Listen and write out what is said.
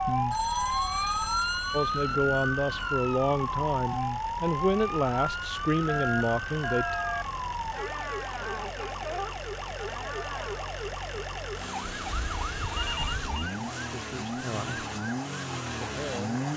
Calls may go on thus for a long time, and when at last, screaming and mocking, they